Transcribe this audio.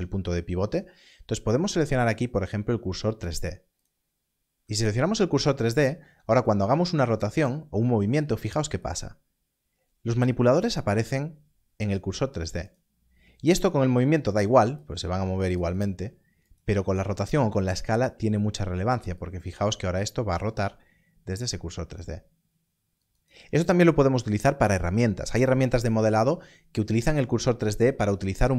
el punto de pivote. Entonces podemos seleccionar aquí, por ejemplo, el cursor 3D. Y si seleccionamos el cursor 3D, ahora cuando hagamos una rotación o un movimiento, fijaos qué pasa. Los manipuladores aparecen en el cursor 3D. Y esto con el movimiento da igual, pues se van a mover igualmente, pero con la rotación o con la escala tiene mucha relevancia, porque fijaos que ahora esto va a rotar desde ese cursor 3D. Eso también lo podemos utilizar para herramientas. Hay herramientas de modelado que utilizan el cursor 3D para utilizar